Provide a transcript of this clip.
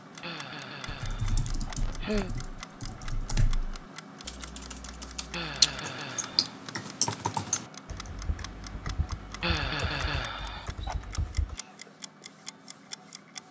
(no speech)